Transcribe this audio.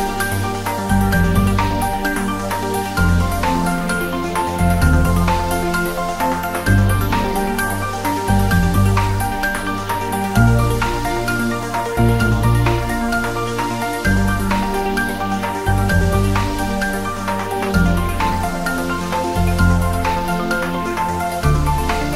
(no speech)